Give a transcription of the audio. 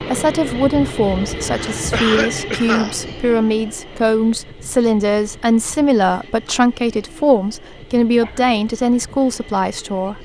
A set of wooden forms such as spheres, cubes, pyramids, cones, cylinders and similar but truncated forms can be obtained at any school supply store.